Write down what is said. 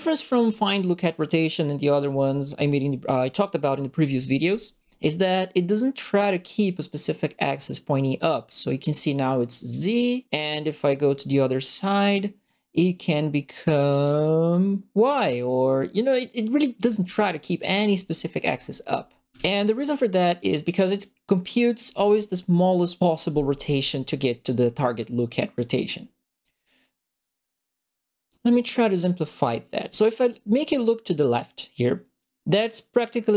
difference from find, look at, rotation and the other ones I talked about in the previous videos is that it doesn't try to keep a specific axis pointing up. So you can see now it's Z, and if I go to the other side, it can become Y, or, you know, it really doesn't try to keep any specific axis up. And the reason for that is because it computes always the smallest possible rotation to get to the target look at rotation. Let me try to simplify that. So if I make it look to the left here, that's practically